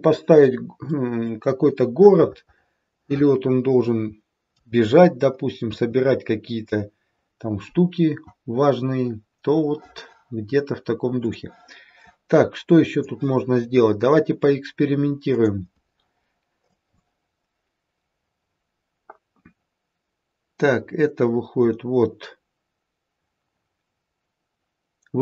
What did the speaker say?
поставить какой-то город, или вот он должен бежать, допустим, собирать какие-то там штуки важные, то вот где-то в таком духе. Так, что еще тут можно сделать? Давайте поэкспериментируем. Так, это выходит вот.